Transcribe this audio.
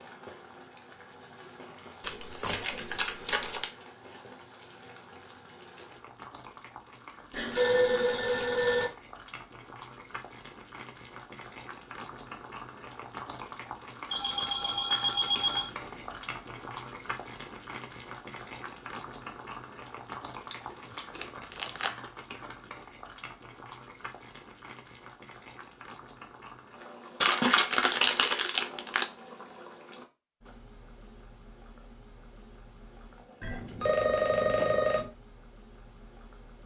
(no speech)